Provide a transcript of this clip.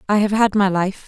I have had my life.